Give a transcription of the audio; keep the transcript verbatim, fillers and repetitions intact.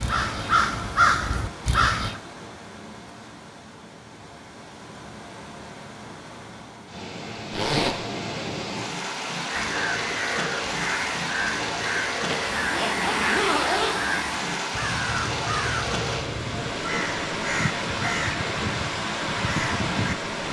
(no speech)